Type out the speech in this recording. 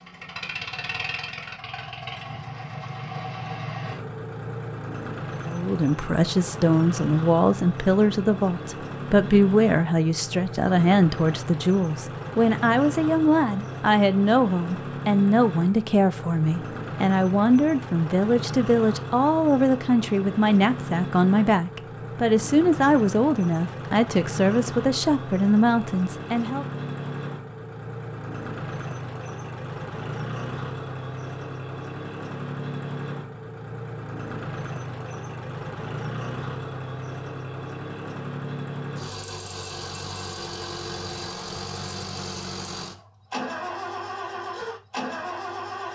Gold and precious stones on the walls and pillars of the vault, but beware how you stretch out a hand towards the jewels. When I was a young lad, I had no home and no one to care for me, and I wandered from village to village all over the country with my knapsack on my back. But as soon as I was old enough, I took service with a shepherd in the mountains and helped.